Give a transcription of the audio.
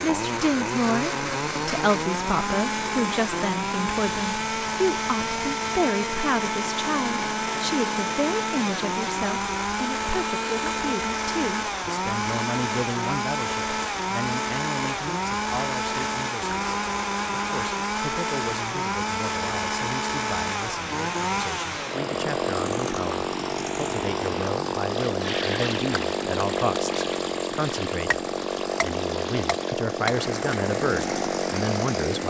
Mr. Dinsmore," to Elsie's papa, who just then came toward them, "you ought to be very proud of this child. She is the very image of yourself, and a perfect little beauty, too." "Spend more money building one battleship than in annual maintenance of all our state universities." Of course Kookookoos was a little bit more wise, so he stood by and listened to their conversation. Read the chapter on Willpower. Cultivate your will by willing and then doing at all costs. Concentrate and you will win. Hunter fires his gun at a bird and then wonders why